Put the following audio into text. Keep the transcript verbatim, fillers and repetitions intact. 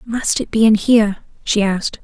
"Must it be in here?" she asked.